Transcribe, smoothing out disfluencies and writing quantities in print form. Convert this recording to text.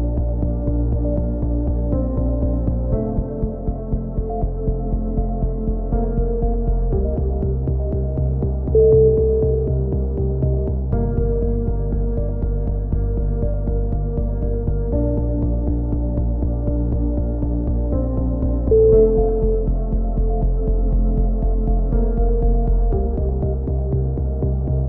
(no speech)